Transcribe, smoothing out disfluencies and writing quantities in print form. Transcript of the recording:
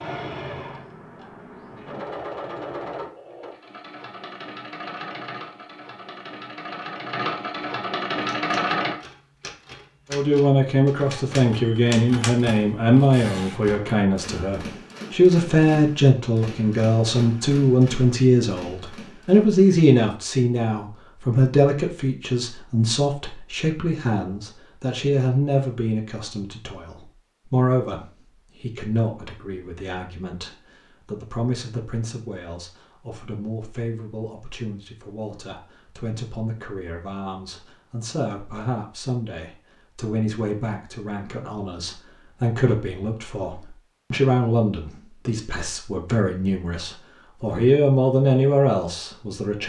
Told you when I came across to thank you again in her name and my own for your kindness to her. She was a fair, gentle-looking girl, some 20 years old, and it was easy enough to see now, from her delicate features and soft, shapely hands, that she had never been accustomed to toil. Moreover, he could not but agree with the argument that the promise of the Prince of Wales offered a more favourable opportunity for Walter to enter upon the career of arms, and so, perhaps, some day, to win his way back to rank and honours than could have been looked for. Around London, these pests were very numerous, for here more than anywhere else was there a